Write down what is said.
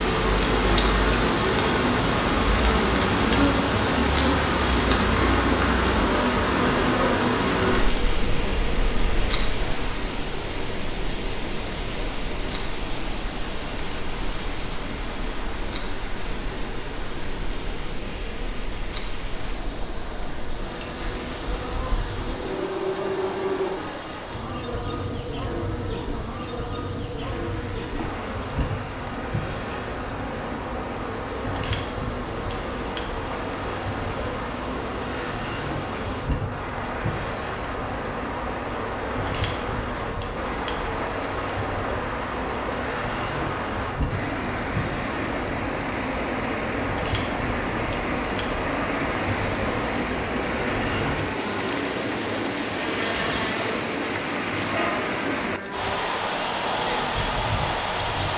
(no speech)